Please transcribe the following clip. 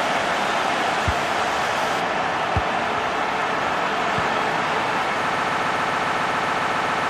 (no speech)